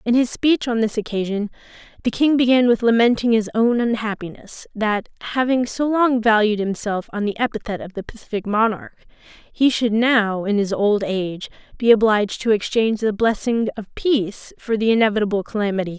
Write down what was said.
In his speech on this occasion, the king began with lamenting his own unhappiness, that, having so long valued himself on the epithet of the Pacific monarch, he should now, in his old age, be obliged to exchange the blessing of peace for the inevitable calamity